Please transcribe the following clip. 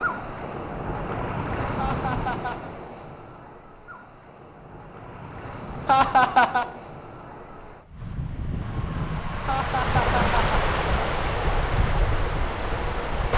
(no speech)